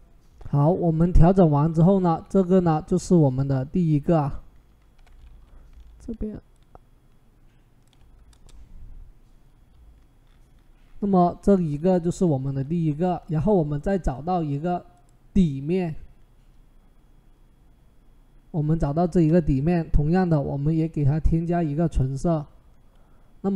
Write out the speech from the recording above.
好，我们调整完之后呢，这个呢就是我们的第一个啊，这边。那么这一个就是我们的第一个，然后我们再找到一个底面，我们找到这一个底面，同样的我们也给它添加一个纯色。